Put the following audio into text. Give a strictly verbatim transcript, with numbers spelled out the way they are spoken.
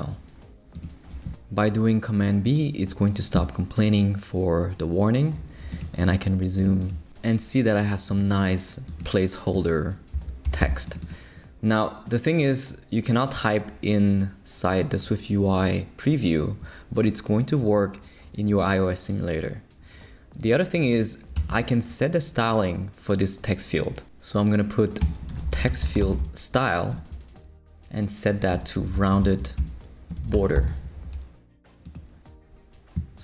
By doing Command B, it's going to stop complaining for the warning, and I can resume and see that I have some nice placeholder text. Now, the thing is, you cannot type inside the SwiftUI preview, but it's going to work in your iOS simulator. The other thing is, I can set the styling for this text field. So I'm gonna put text field style and set that to rounded border.